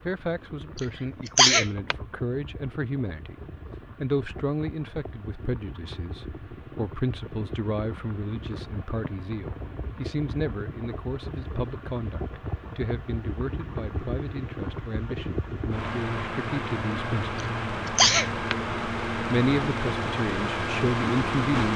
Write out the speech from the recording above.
Fairfax was a person equally eminent for courage and for humanity, and though strongly infected with prejudices, or principles derived from religious and party zeal, he seems never, in the course of his public conduct, to have been diverted by private interest or ambition from adhering strictly to these principles. Many of the Presbyterians showed the inconvenience